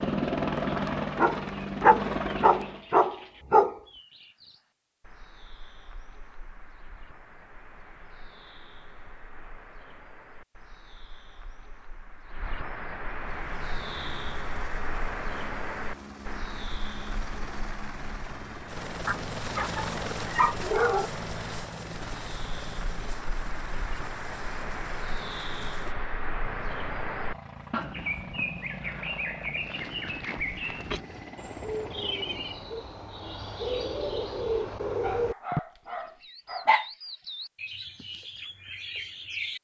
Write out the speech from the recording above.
(no speech)